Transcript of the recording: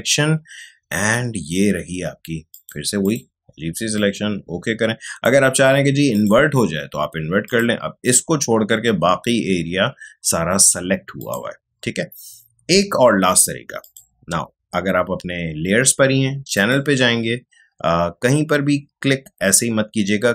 Selection and ये रही आपकी फिर से वही अजीब सी सिलेक्शन। ओके करें। अगर आप चाह रहे हैं कि जी इन्वर्ट हो जाए तो आप इन्वर्ट कर लें। अब इसको छोड़ करके बाकी एरिया सारा सेलेक्ट हुआ है, ठीक है। एक और लास्ट तरीका, नाउ अगर आप अपने लेयर्स पर ही हैं, चैनल पे जाएंगे, कहीं पर भी क्लिक ऐसे ही मत कीजिएगा,